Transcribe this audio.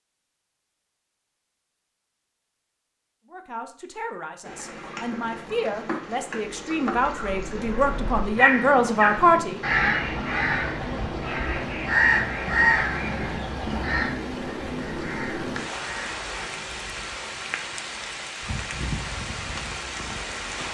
Workhouse to terrorize us, and my fear lest the extreme of outrage would be worked upon the young girls of our party.